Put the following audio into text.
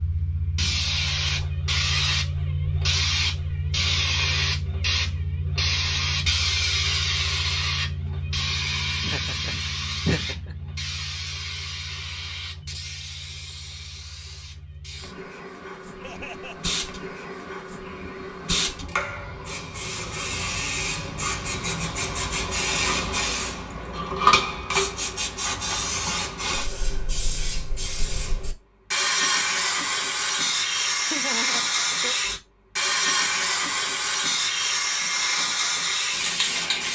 (no speech)